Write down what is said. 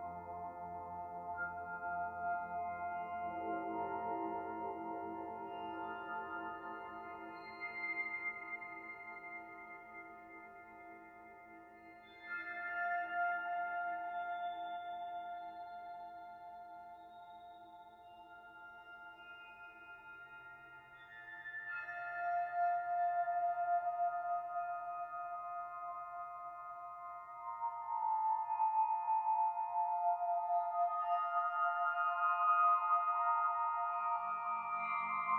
(no speech)